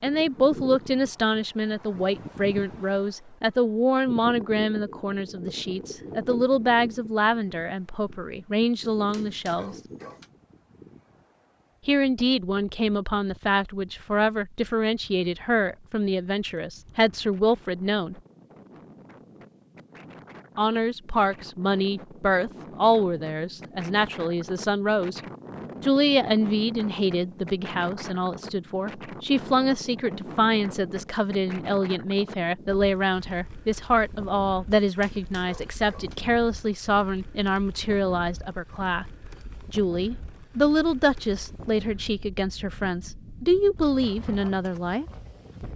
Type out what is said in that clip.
and they both looked in astonishment at the white fragrant rose, at the worn monogram in the corners of the sheets, at the little bags of lavender and potpourri ranged along the shelves. Here indeed one came upon the fact which forever differentiated her from the adventuress, had Sir Wilfrid known. Honours, parks, money, birth, all were theirs, as naturally as the sun rose. Julia envied and hated the big house and all it stood for. She flung a secret defiance at this coveted and elegant Mayfair that lay around her, this heart of all that is recognized, accepted, carelessly sovereign in our materialized upper class. Julie, the little Duchess laid her cheek against her friend's. Do you believe in another life?